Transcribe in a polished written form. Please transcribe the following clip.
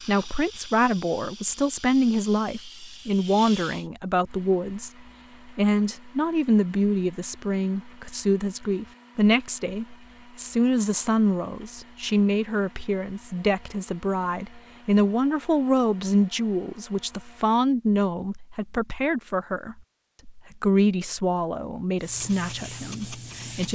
Now Prince Ratibor was still spending his life in wandering about the woods, and not even the beauty of the spring could soothe his grief. The next day, as soon as the sun rose, she made her appearance, decked as a bride, in the wonderful robes and jewels which the fond gnome had prepared for her. A greedy swallow made a snatch at him,